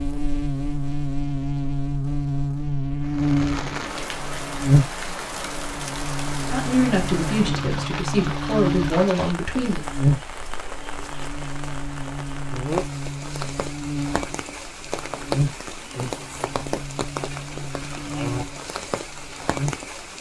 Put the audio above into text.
Not near enough to the fugitives to perceive the corridor borne along between them.